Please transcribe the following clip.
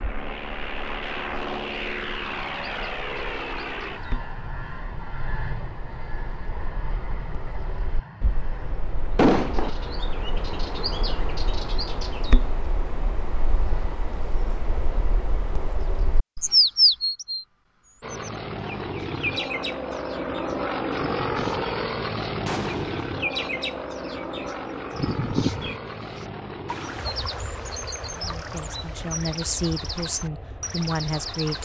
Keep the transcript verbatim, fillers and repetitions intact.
One never see the person whom one has grieved.